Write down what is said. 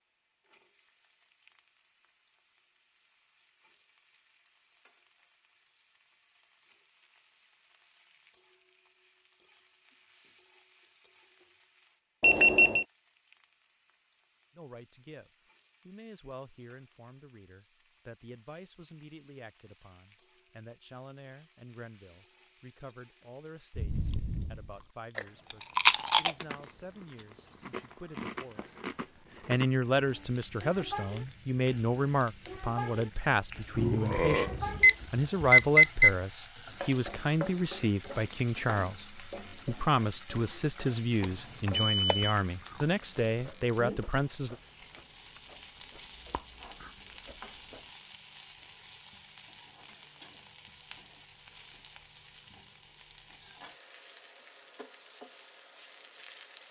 No right to give. We may as well here inform the reader that the advice was immediately acted upon, and that Challoner and Grenville recovered all their estates at about 5 years' purchase. It is now 7 years since you quitted the forest, and in your letters to Mr. Heatherstone you made no remark upon what had passed between you and Patience. On his arrival at Paris he was kindly received by King Charles, who promised to assist his views in joining the army. The next day they were at the prince's